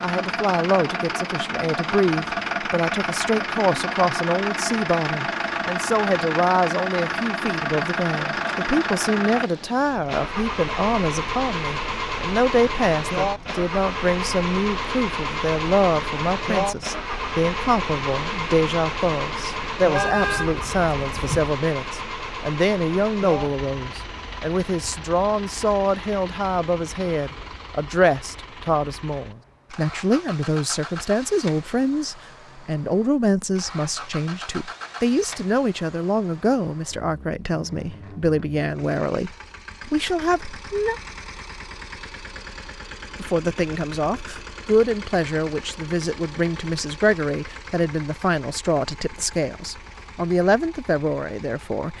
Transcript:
I had to fly low to get sufficient air to breathe, but I took a straight course across an old sea bottom, and so had to rise only a few feet above the ground. The people seemed never to tire of heaping honors upon me, and no day passed that did not bring some new proof of their love for my princess, the incomparable Dejaufosse. There was absolute silence for several minutes, and then a young noble arose, and with his drawn sword held high above his head, addressed Tardis Moore. Naturally, under those circumstances, old friends and old romances must change too. They used to know each other long ago, Mr. Arkwright tells me, Billy began warily. We shall have Before the thing comes off, good and pleasure which the visit would bring to Mrs. Gregory, that had been the final straw to tip the scales. On the 11th of February, therefore,